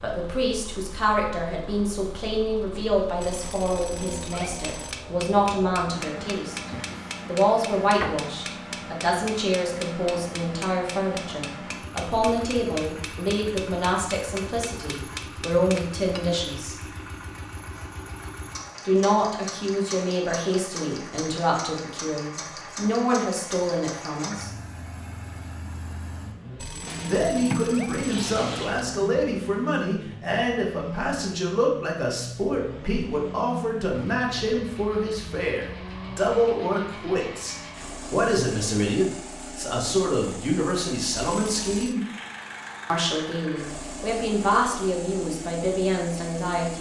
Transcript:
But the priest, whose character had been so plainly revealed by this quarrel with his domestic, was not a man to their taste. The walls were whitewashed. A dozen chairs composed the entire furniture. Upon the table, laid with monastic simplicity, were only tin dishes. "Do not accuse your neighbour hastily," interrupted the curate. "No one has stolen it from us." Then he couldn't bring himself to ask a lady for money, and if a passenger looked like a sport, Pete would offer to match him for his fare. Double or quits. What is it, Mr. Idiot? It's a sort of university settlement scheme? Marshal Bailey, we have been vastly amused by Vivienne's anxiety